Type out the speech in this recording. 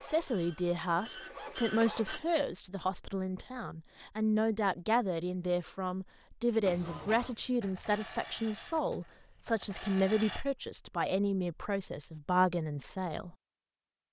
Cecily, dear heart, sent most of hers to the hospital in town, and no doubt gathered in therefrom dividends of gratitude and satisfaction of soul, such as can never be purchased by any mere process of bargain and sale.